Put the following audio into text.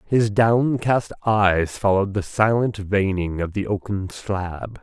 His downcast eyes followed the silent veining of the oaken slab.